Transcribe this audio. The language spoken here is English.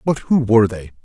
But who were they?